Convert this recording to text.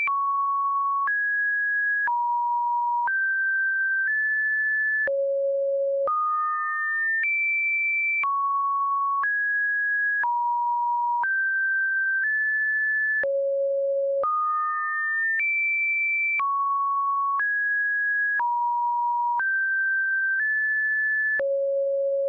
(no speech)